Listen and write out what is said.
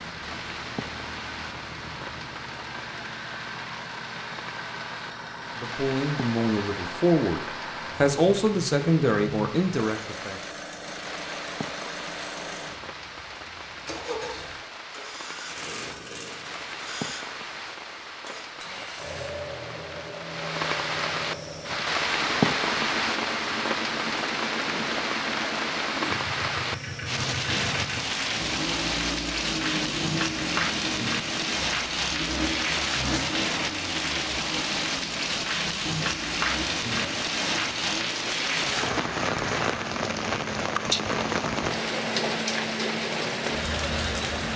The pulling the motor a little forward has also the secondary or indirect effect